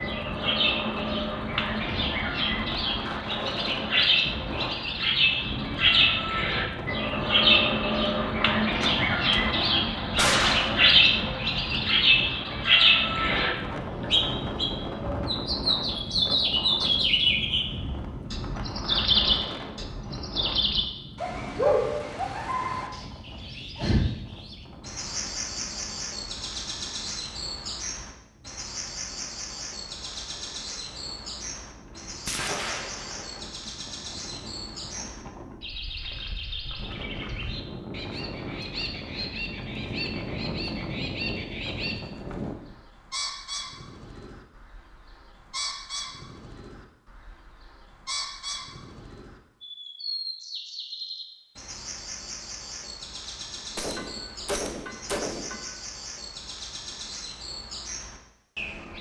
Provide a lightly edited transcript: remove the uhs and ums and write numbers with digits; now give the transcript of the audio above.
(no speech)